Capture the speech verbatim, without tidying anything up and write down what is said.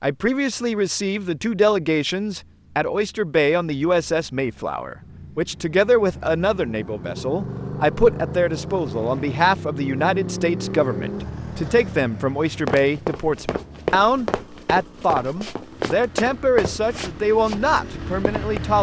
I previously received the two delegations at Oyster Bay on the U S S Mayflower, which, together with another naval vessel, I put at their disposal on behalf of the United States government to take them from Oyster Bay to Portsmouth. Down at bottom, their temper is such that they will not permanently tolerate